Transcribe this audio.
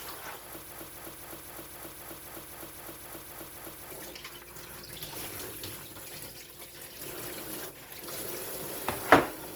(no speech)